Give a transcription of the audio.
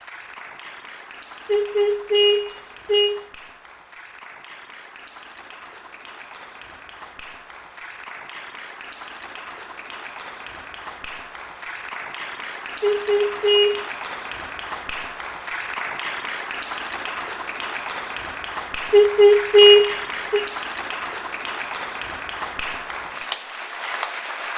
(no speech)